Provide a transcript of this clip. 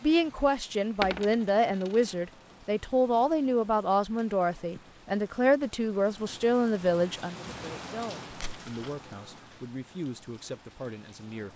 Being questioned by Glinda and the Wizard, they told all they knew about Ozma and Dorothy, and declared the two girls were still in the village under the Great Dome. And the workhouse would refuse to accept the pardon as a mere